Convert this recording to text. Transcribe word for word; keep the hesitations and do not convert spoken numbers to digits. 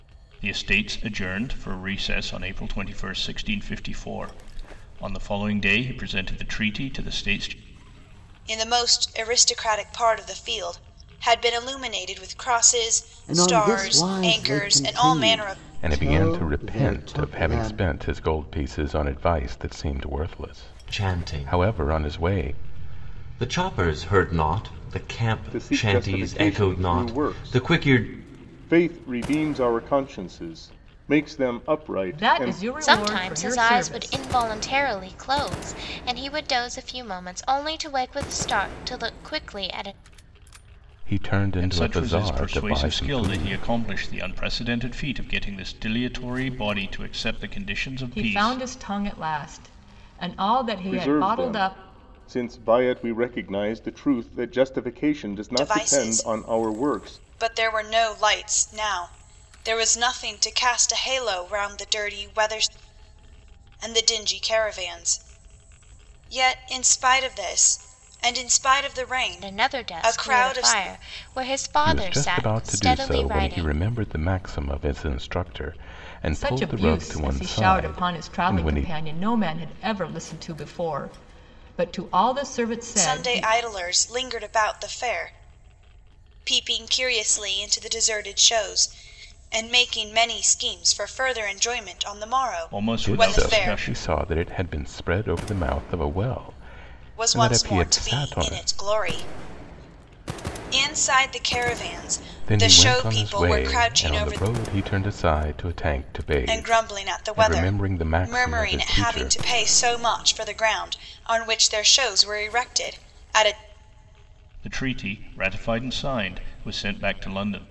The Estates adjourned for a recess on April twenty-first, sixteen fifty-four. On the following day he presented the treaty to the States. In the most aristocratic part of the field had been illuminated with crosses, and stars, anchors, and all manner of... And he began to repent of having spent his gold pieces on advice that seemed worthless. Chanting. However, on his way, the choppers heard not, the camp the shanties echoed not, the quick-eared... Faith redeems our consciences, makes them upright. That and is your reward. Sometimes for his your eyes service. Would involuntarily close, and he would doze a few moments, only to wake with a start to look quickly at it. He turned into a bazaar to buy some food. Such was his persuasive skill that he accomplished the unprecedented feat of getting this dilatory body to accept the conditions of he peace. He found his tongue at last, and all that he Preserve had bottled them, up. Since by it we recognize the truth that justification does not devices. depend on our works. But there were no lights now. There was nothing to cast a halo round the dirty weather and the dingy caravans. Yet, in spite of this, and in spite of the rain, another desk a crowd of fire, where his father he was just sat about to do so when he remembered the maxim of his instructor, and Such pulled the rug to one side. Such abuse as he showered upon his traveling companion he... no man had ever listened to before. But to all the servants said... Sunday he... idlers lingered about the fair, peeping curiously into the deserted shows, and making many schemes for further enjoyment on the morrow. Almost when the fair she saw that it had been spread over the mouth of a well, was once more to be in its glory. Inside the caravans, then the show people were crouching over the road. He turned aside to a tank to bathe, and grumbling at the weather, remembering the murmuring at having to pay so much for the ground on which their shows were erected. At a The treaty, ratified and signed, was sent back to London.